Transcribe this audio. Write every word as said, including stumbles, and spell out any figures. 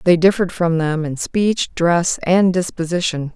They differed from them in speech, dress, and disposition.